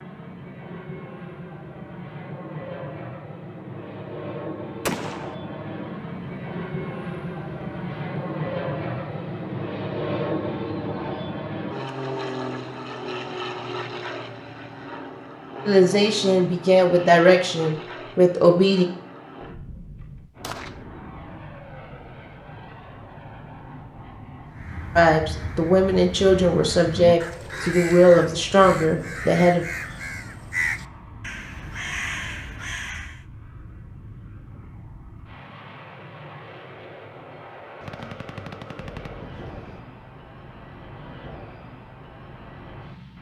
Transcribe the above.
Civilization began with direction, with obedience. Tribes, the women and children were subject to the will of the stronger, the head of